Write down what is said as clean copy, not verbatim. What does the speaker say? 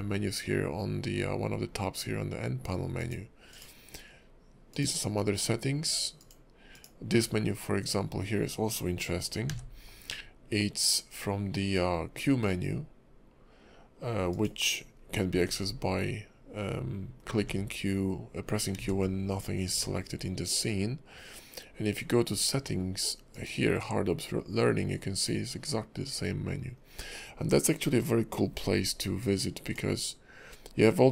menus here on the one of the tops here on the end panel menu. These are some other settings. This menu, for example, here is also interesting. It's from the Q menu, which can be accessed by clicking Q, pressing Q when nothing is selected in the scene. And if you go to settings here, hard ops learning, you can see it's exactly the same menu. And that's actually a very cool place to visit, because you have all